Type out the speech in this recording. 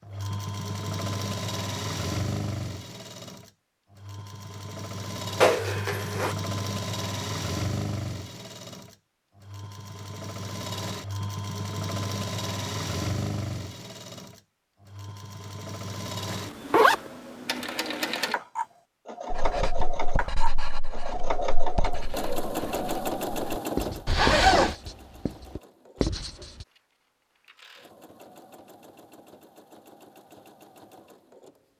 (no speech)